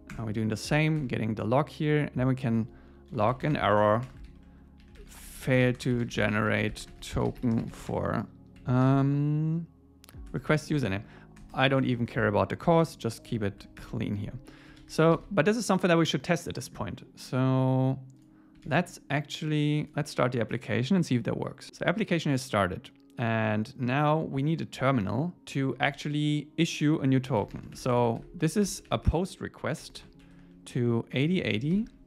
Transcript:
And we're doing the same, getting the log here, and then we can log an error. Failed to generate token for request username. I don't even care about the cause, just keep it clean here. So, but this is something that we should test at this point. So let's start the application and see if that works. So application is started. And now we need a terminal to actually issue a new token. So this is a post request to 8080.